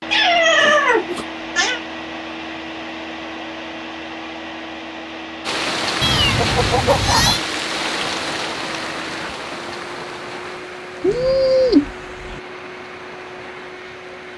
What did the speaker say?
(no speech)